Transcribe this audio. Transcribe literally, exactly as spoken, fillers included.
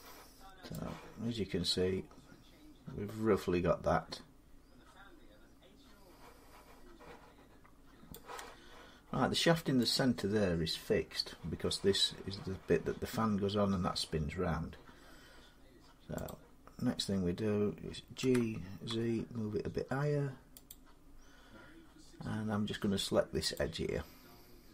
So, as you can see, we've roughly got that. Right, the shaft in the centre there is fixed because this is the bit that the fan goes on and that spins round. So, next thing we do is G, Z, move it a bit higher, and I'm just going to select this edge here.